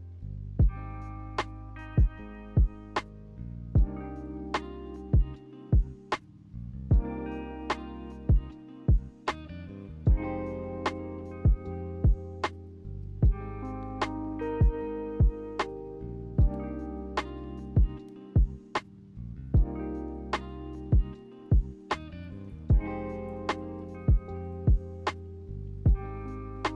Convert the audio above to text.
(no speech)